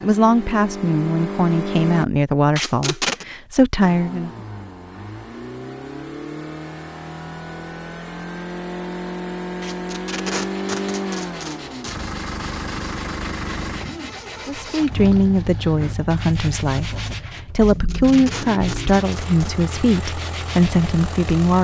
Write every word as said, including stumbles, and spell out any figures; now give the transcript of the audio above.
It was long past noon when Corny came out near the waterfall, so tired and... blissfully dreaming of the joys of a hunter's life, till a peculiar cry startled him to his feet and sent him creeping